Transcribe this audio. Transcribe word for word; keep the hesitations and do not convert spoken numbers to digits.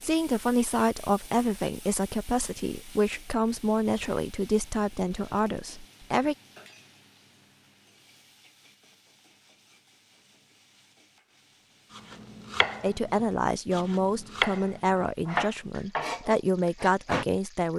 Seeing the funny side of everything is a capacity which comes more naturally to this type than to others. Every to analyze your most common error in judgment that you may guard against that